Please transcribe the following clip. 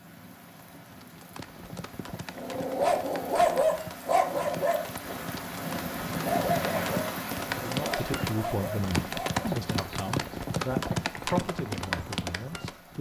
Not particularly point them just outcome that property